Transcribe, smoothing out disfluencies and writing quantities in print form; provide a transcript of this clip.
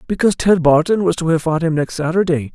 because Ted Barton was to have fought him next Saturday.